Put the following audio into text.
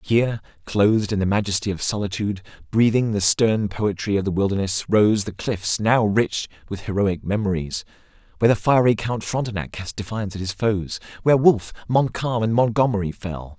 Here, clothed in the majesty of solitude, breathing the stern poetry of the wilderness, rose the cliffs, now rich with heroic memories, where the fiery Count Frontenac cast defiance at his foes, where Wolfe, Montcalm, and Montgomery fell,